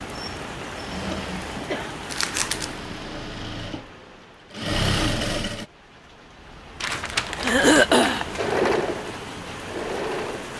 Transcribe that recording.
(no speech)